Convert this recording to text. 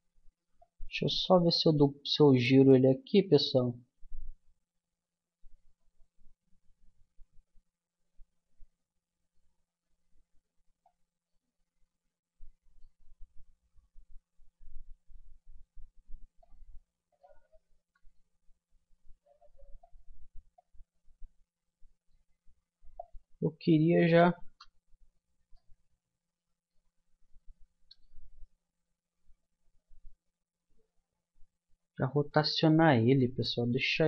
Deixa eu só ver se eu giro ele aqui, pessoal. Eu queria já rotacionar ele, pessoal. Deixa